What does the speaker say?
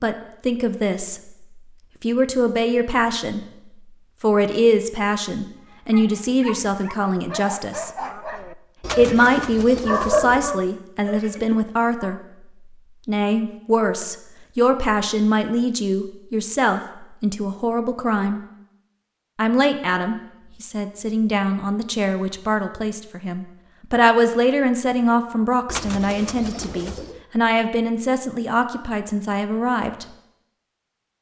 But think of this. If you were to obey your passion, for it is passion, and you deceive yourself in calling it justice, it might be with you precisely as it has been with Arthur. Nay, worse, your passion might lead you, yourself, into a horrible crime. "I'm late, Adam," he said, sitting down on the chair which Bartle placed for him. "But I was later in setting off from Broxton than I intended to be, and I have been incessantly occupied since I have arrived."